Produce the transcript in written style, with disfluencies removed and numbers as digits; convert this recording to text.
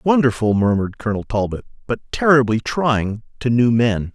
"Wonderful," murmured Colonel Talbot, "but terribly trying to new men."